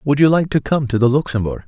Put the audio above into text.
Would you like to come to the Luxembourg?